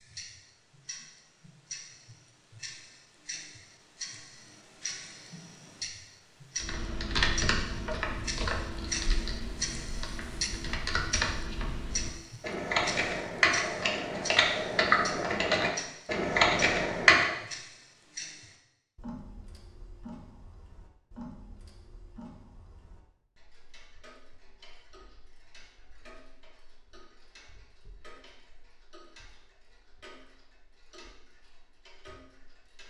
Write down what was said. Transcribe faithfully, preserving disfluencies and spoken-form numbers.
(no speech)